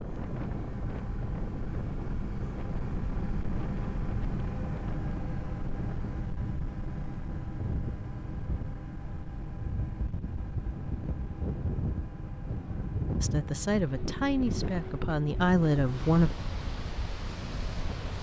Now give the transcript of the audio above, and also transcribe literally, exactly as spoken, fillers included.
At the sight of a tiny speck upon the eyelid of one of